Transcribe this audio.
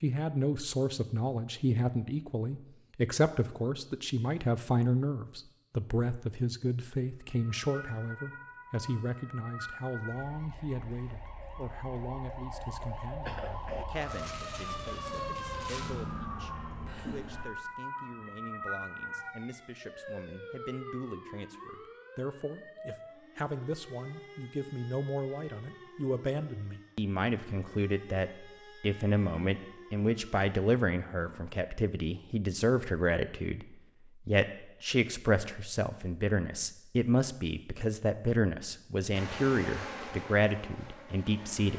He had no source of knowledge he hadn't equally, except, of course, that she might have finer nerves. The breath of his good faith came short, however, as he recognized how long he had waited, or how long at least his companion had. The cabin had been placed at the disposal of each, to which their scanty remaining belongings and Miss Bishop's woman had been duly transferred. Therefore, if, having this one, you give me no more light on it, you abandon me. He might have concluded that if in a moment in which by delivering her from captivity he deserved her gratitude, yet she expressed herself in bitterness, it must be because that bitterness was anterior to gratitude and deep-seated.